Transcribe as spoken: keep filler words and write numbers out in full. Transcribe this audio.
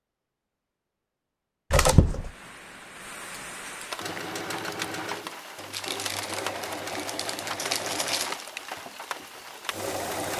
(no speech)